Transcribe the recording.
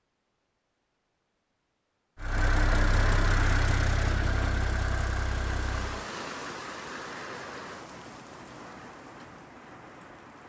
(no speech)